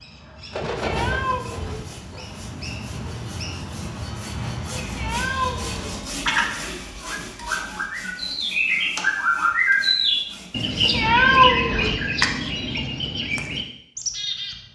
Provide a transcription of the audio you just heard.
(no speech)